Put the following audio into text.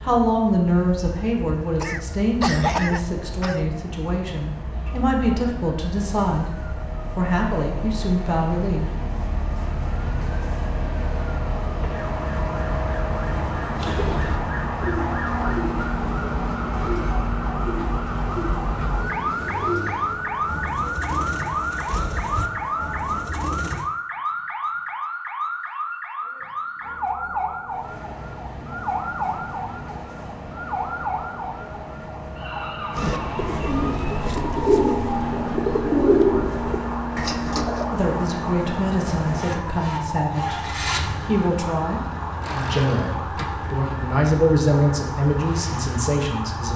how long the nerves of Hayward would have sustained him in this extraordinary situation, it might be difficult to decide, for happily he soon found relief. "There is great medicine," said the cunning savage. "He will try?" "Generally. The recognizable resemblance of images and sensations is